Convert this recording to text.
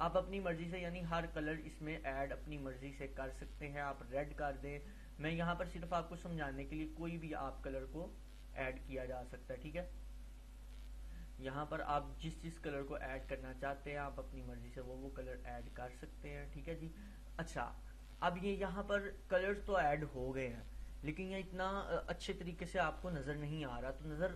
आप अपनी मर्जी से यानी हर कलर इसमें ऐड अपनी मर्जी से कर सकते हैं। आप रेड कर दें, मैं यहाँ पर सिर्फ आपको समझाने के लिए कोई भी आप कलर को ऐड किया जा सकता है, ठीक है। यहाँ पर आप जिस कलर को ऐड करना चाहते हैं आप अपनी मर्जी से वो कलर ऐड कर सकते हैं, ठीक है जी। अच्छा, अब ये यहाँ पर कलर्स तो ऐड हो गए हैं, लेकिन ये इतना अच्छे तरीके से आपको नजर नहीं आ रहा, तो नजर